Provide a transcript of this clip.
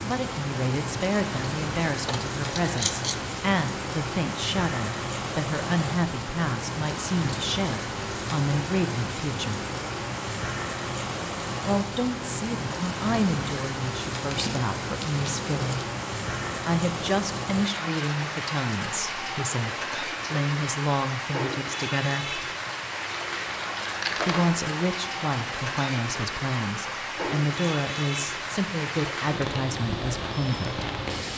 but at any rate it spared them the embarrassment of her presence, and the faint shadow that her unhappy past might seem to shed on their radiant future. "Oh, don't say that when I'm enduring it," she burst out, her ears filling. "I have just finished reading The Times," he said, laying his long fingertips together. "He wants a rich wife to finance his plans, and Medora is simply a good advertisement as a home girl.